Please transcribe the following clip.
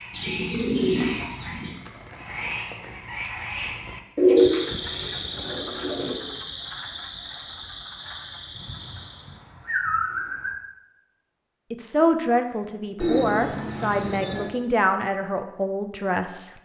It's so dreadful to be poor, sighed Meg, looking down at her old dress.